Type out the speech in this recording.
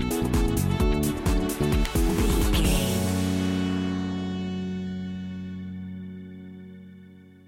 (no speech)